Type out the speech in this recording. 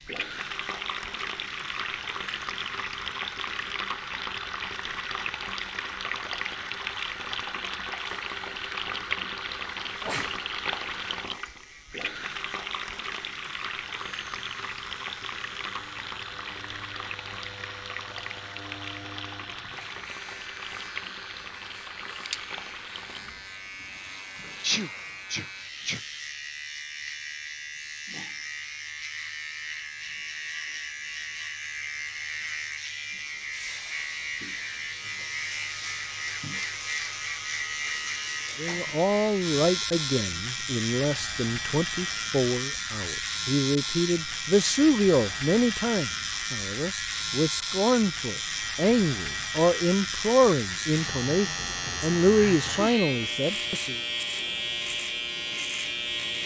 We're all right again in less than 24 hours. He repeated Vesuvio many times, however, with scornful, angry, or imploring intonation, and Louise finally said,